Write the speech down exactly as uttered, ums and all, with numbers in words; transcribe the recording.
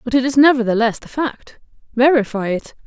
but it is nevertheless the fact. Verify it.